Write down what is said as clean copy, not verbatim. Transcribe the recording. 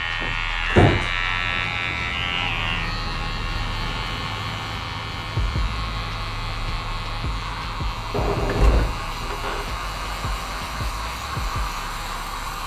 (no speech)